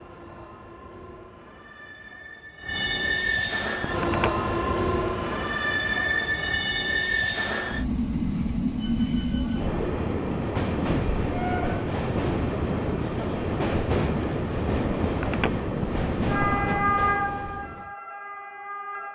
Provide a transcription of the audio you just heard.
(no speech)